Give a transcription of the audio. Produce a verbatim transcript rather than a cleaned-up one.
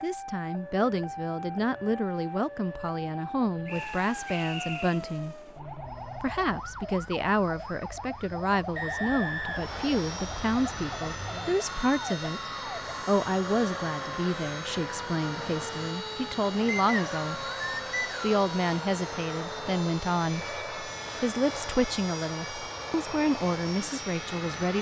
This time, Beldingsville did not literally welcome Pollyanna home with brass bands and bunting. Perhaps because the hour of her expected arrival was known to but few of the townspeople. There's parts of it. Oh, I was glad to be there, she explained hastily. You told me long ago. The old man hesitated, then went on, his lips twitching a little. Things were in order. Missus Rachel was ready